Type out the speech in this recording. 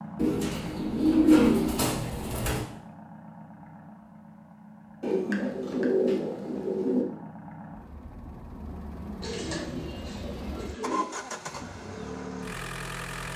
(no speech)